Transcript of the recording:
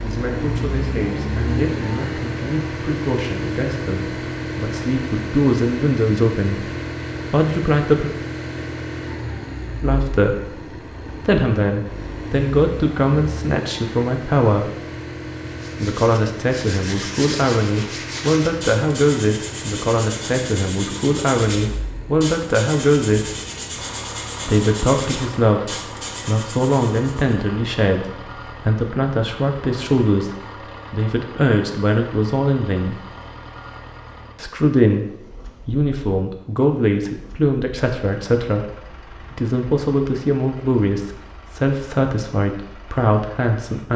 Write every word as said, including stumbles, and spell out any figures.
is mental to these games, and yet we must take any precaution against them, but sleep with doors and windows open. Why did you cry the laughter? Tell him then. Tell God to come and snatch you from my power. The colonist said to him with cruel irony, Well, doctor, how goes it? The colonist said to him with cruel irony, Well, doctor, how goes it? David talked of his love, love so long and tenderly shed, and the planter shrugged his shoulders. David urged, but it was all in vain. Screwed in, uniformed, gold-laced, plumed, et cetera, et cetera. It is impossible to see a more glorious, self-satisfied, proud, handsome,